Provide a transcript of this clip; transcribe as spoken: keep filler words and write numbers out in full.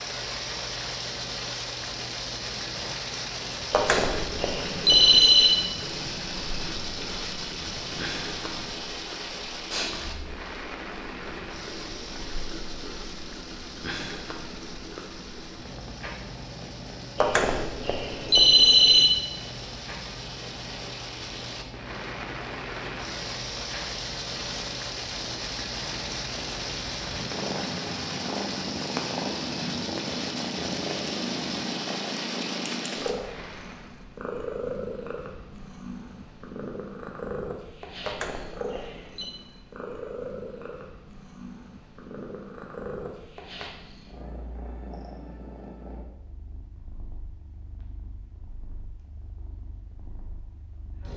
(no speech)